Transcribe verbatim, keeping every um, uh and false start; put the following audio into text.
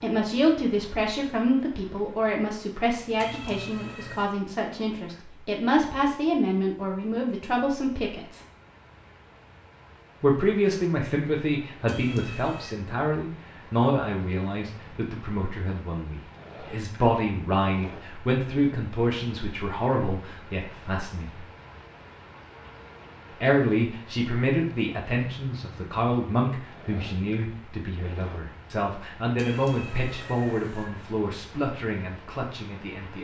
It must yield to this pressure from the people, or it must suppress the agitation which was causing such interest. It must pass the amendment or remove the troublesome pickets. Where previously my sympathy had been with Phelps entirely, now I realized that the promoter had won me. His body writhed, went through contortions which were horrible yet fascinating. Airily, she permitted the attentions of the cowled monk, whom she knew to be her lover, self, and in a moment pitched forward upon the floor, spluttering and clutching at the empty